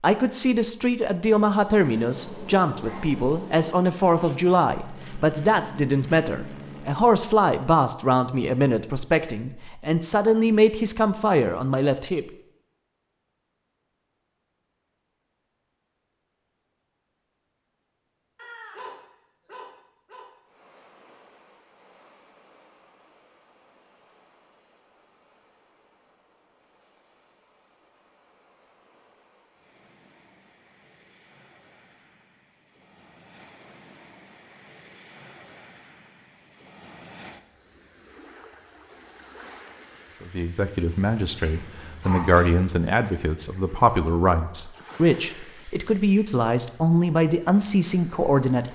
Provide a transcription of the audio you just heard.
I could see the street at the Omaha terminus jammed with people as on the 4th of July, but that didn't matter. A horsefly buzzed round me a minute prospecting, and suddenly made his campfire on my left hip. Of the executive magistrate and the guardians and advocates of the popular rights. Rich, it could be utilized only by the unceasing coordinate